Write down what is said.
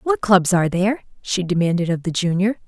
"What clubs are there?" she demanded of the junior.